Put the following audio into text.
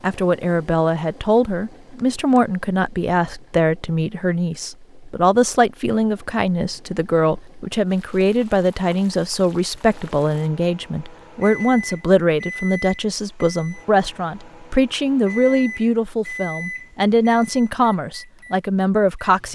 After what Arabella had told her, Mr. Morton could not be asked there to meet her niece, but all the slight feeling of kindness to the girl which had been created by the tidings of so respectable an engagement were at once obliterated from the Duchess's bosom. Restaurant, preaching the really beautiful film, and denouncing commerce like a member of Cox's